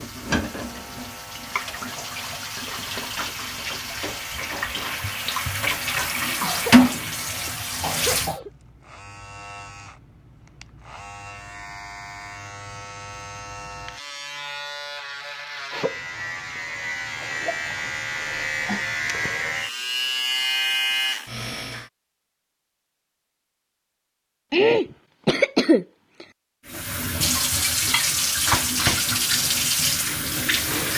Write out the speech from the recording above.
(no speech)